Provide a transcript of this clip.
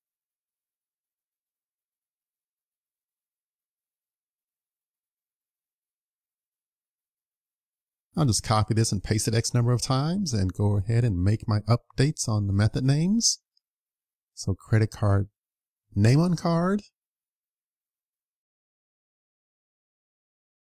I'll just copy this and paste it X number of times and go ahead and make my updates on the method names. So credit card, name on card.